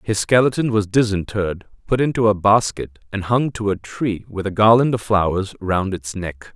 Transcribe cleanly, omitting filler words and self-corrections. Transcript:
His skeleton was disinterred, put into a basket, and hung to a tree with a garland of flowers round its neck.